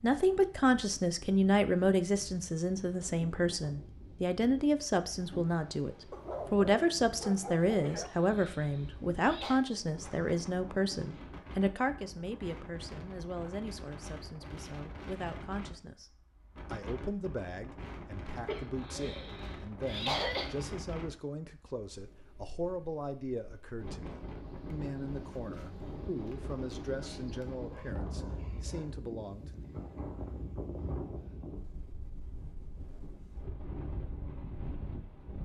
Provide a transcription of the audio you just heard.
Nothing but consciousness can unite remote existences into the same person. The identity of substance will not do it. For whatever substance there is, however framed, without consciousness there is no person. And a carcass may be a person, as well as any sort of substance be so, without consciousness. I opened the bag and packed the boots in, and then, just as I was going to close it, a horrible idea occurred to me. A man in the corner, who, from his dress and general appearance, seemed to belong to me.